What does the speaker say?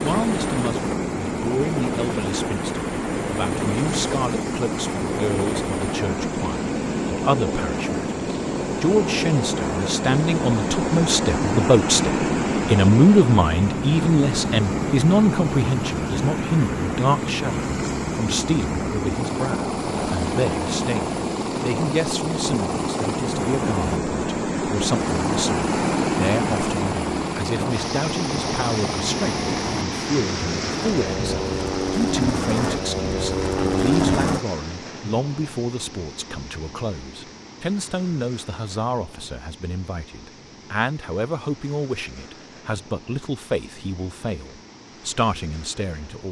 While Mr. Musgrove was boring the elderly spinster about new scarlet cloaks for the girls of the church choir and other parish matters, George Shenstone was standing on the topmost step of the boat step, in a mood of mind even less empty. His non-comprehension does not hinder a dark shadow from stealing over his brow, and there staying. They can guess from the symbols that it is to be a garden pot, or something of the sort. There off to the as if misdoubting his power of restraint, and fearing to make a fool of himself, he too frames excuse, and leaves Llangorren long before the sports come to a close. Shenstone knows the hussar officer has been invited, and, however hoping or wishing it, has but little faith he will fail, starting and staring to all.